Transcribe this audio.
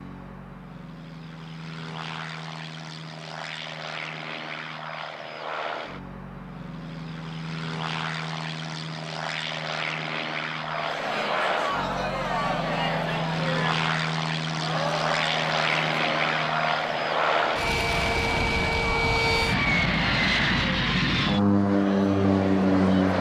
(no speech)